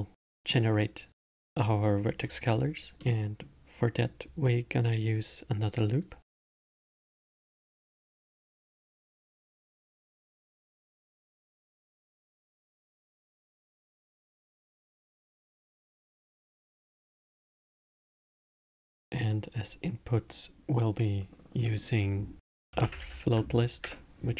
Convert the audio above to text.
generate our vertex colors, and for that we're gonna use another loop. And as inputs we'll be using a float list, which